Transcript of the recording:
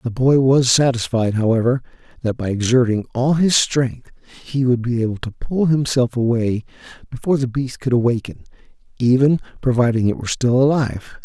The boy was satisfied, however, that by exerting all his strength, he would be able to pull himself away before the beast could awaken, even providing it were still alive.